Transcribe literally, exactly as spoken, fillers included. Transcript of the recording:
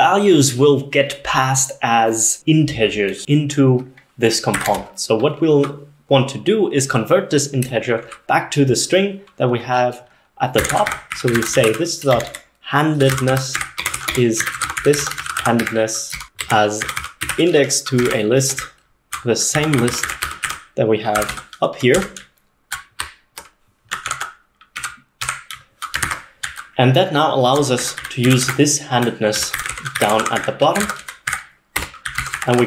values will get passed as integers into this component. So what we'll want to do is convert this integer back to the string that we have at the top. So we say this dot handedness is this handedness as index to a list, the same list that we have up here. And that now allows us to use this handedness down at the bottom. And we